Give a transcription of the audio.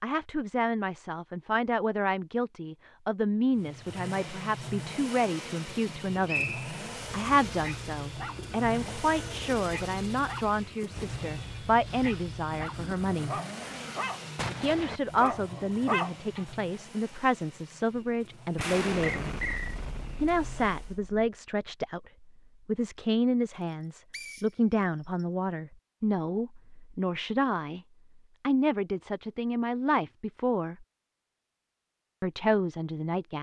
I have to examine myself and find out whether I am guilty of the meanness which I might perhaps be too ready to impute to another. I have done so, and I am quite sure that I am not drawn to your sister by any desire for her money. He understood also that the meeting had taken place in the presence of Silverbridge and of Lady Mabel. He now sat with his legs stretched out, with his cane in his hands, looking down upon the water. No, nor should I. I never did such a thing in my life before. Her toes under the nightgown.